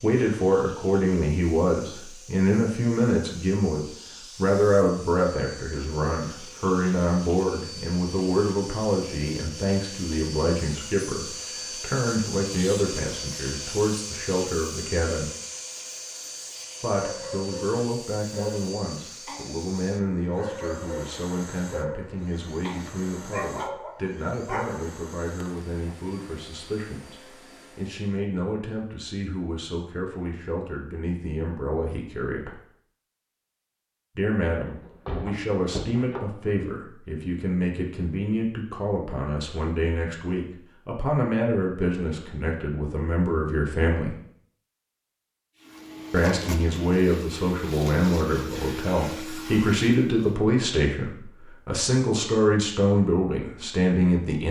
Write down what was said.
Waited for it accordingly he was, and in a few minutes Gimli, rather out of breath after his run, hurried on board, and with a word of apology and thanks to the obliging skipper, turned, like the other passengers, towards the shelter of the cabin. But, though the girl looked back more than once, the little man in the ulster who was so intent on picking his way between the puddles did not apparently provide her with any food for suspicions, and she made no attempt to see who was so carefully sheltered beneath the umbrella he carried. Dear Madam, we shall esteem it a favor if you can make it convenient to call upon us one day next week upon a matter of business connected with a member of your family. After asking his way of the sociable landlord of the hotel, he proceeded to the police station, a single-storied stone building standing at the